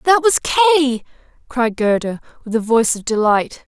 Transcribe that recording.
That was Kay! cried Gerda, with a voice of delight.